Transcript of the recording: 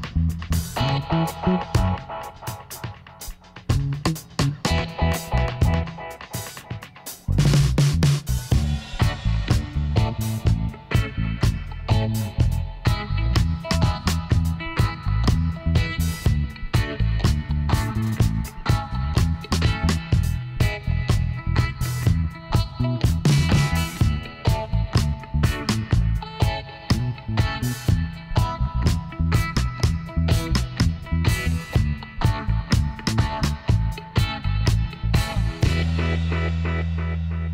(no speech)